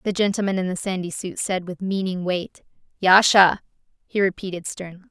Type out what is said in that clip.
the gentleman in the sandy suit said with meaning weight. "Yasha," he repeated sternly.